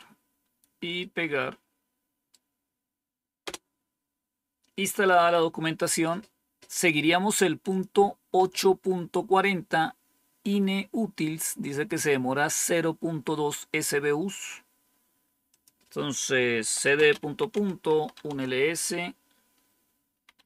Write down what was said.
y pegar. Instalada la documentación, seguiríamos el punto 8.40 INEUtils, dice que se demora 0.2 SBUs. Entonces cd.1ls